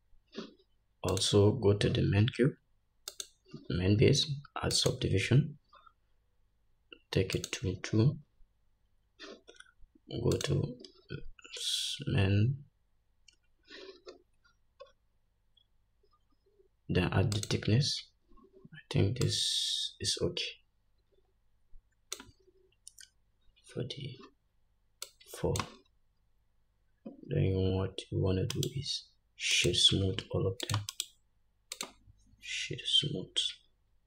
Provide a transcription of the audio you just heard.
Also go to the main queue, main base, add subdivision, take it to 2, go to main, then add the thickness. I think this is okay for the 4. Then what you want to do is shade smooth all of them, shade smooth.